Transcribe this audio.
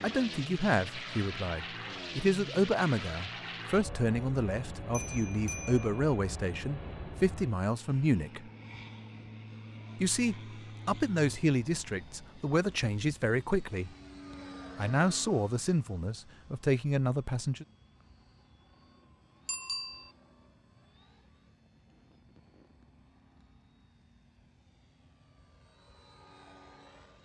"I don't think you have," he replied. "It is at Oberammergau, first turning on the left after you leave Ober railway station, 50 miles from Munich." You see, up in those hilly districts, the weather changes very quickly. I now saw the sinfulness of taking another passenger.